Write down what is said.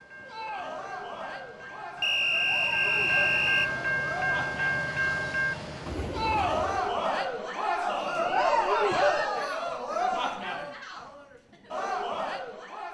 (no speech)